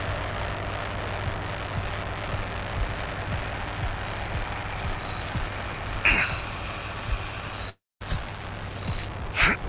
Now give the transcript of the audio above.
(no speech)